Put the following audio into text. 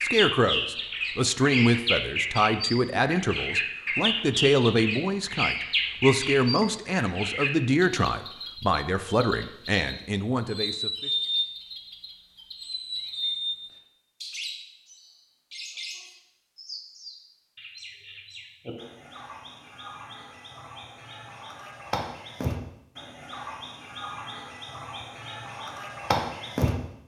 Scarecrows, a string with feathers tied to it at intervals, like the tail of a boy's kite, will scare most animals of the deer tribe by their fluttering and in want of a sufficient...